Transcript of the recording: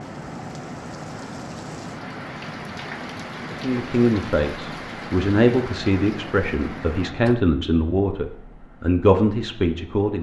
Looking the king in the face, he was enabled to see the expression of his countenance in the water, and governed his speech accordingly.